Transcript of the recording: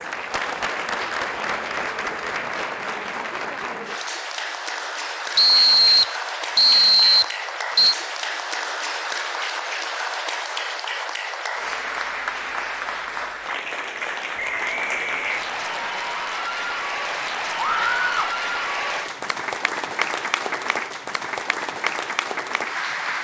(no speech)